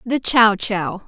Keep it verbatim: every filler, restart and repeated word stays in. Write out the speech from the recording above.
The Chow Chow.